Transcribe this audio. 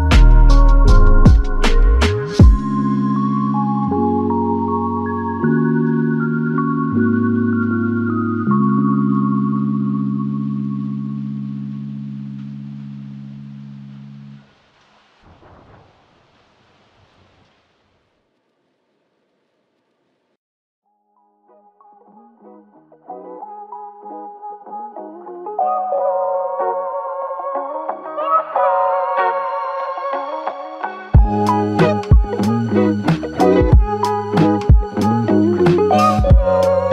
(no speech)